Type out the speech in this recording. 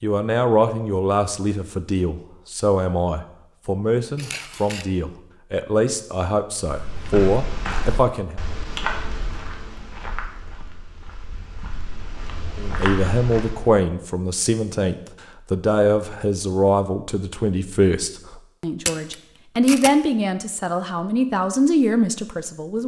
You are now writing your last letter for Deal. So am I. For Merton, from Deal. At least I hope so. Or, if I can, either him or the Queen from the 17th, the day of his arrival, to the 21st. St. George. And he then began to settle how many thousands a year Mr. Percival was